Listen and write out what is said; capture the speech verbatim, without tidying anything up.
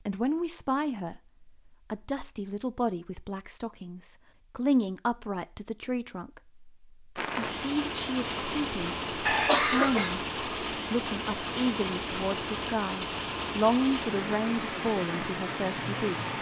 and when we spy her, a dusty little body with black stockings, clinging upright to the tree trunk, we see that she is creeping, climbing, looking up eagerly toward the sky, longing for the rain to fall into her thirsty beak.